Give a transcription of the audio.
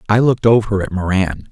I looked over at Moran.